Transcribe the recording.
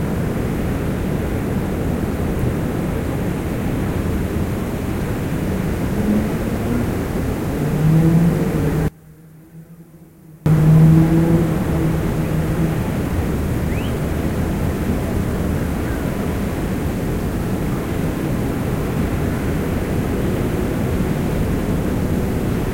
(no speech)